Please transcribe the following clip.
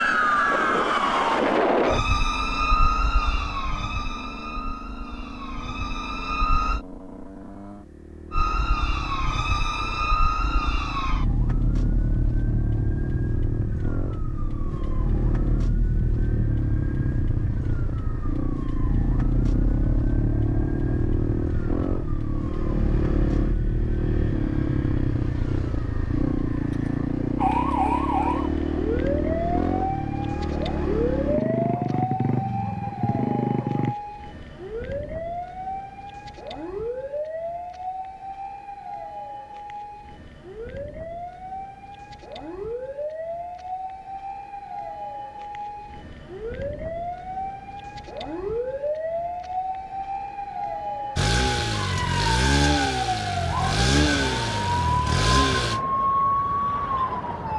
(no speech)